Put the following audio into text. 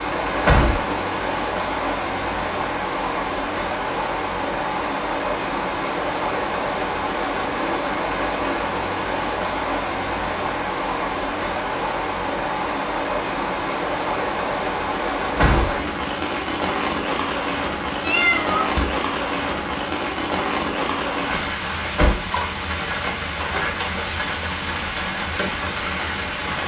(no speech)